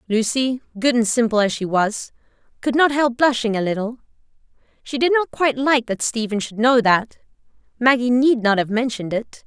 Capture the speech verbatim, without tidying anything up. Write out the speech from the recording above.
Lucy, good and simple as she was, could not help blushing a little. She did not quite like that Stephen should know that. Maggie need not have mentioned it.